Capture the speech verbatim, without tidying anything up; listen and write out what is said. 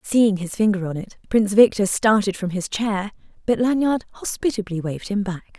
Seeing his finger on it, Prince Victor started from his chair, but Lanyard hospitably waved him back.